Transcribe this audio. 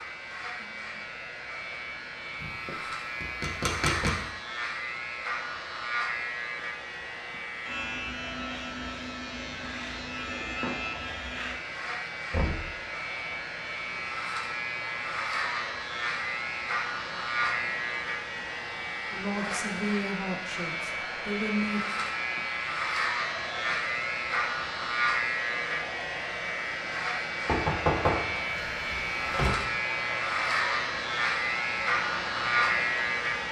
More severe hardships. They will need